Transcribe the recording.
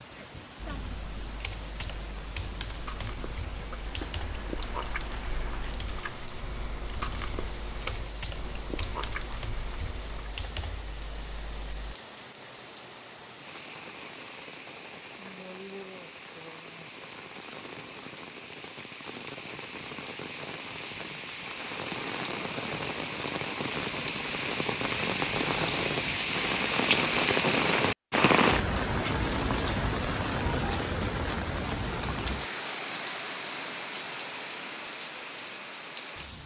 (no speech)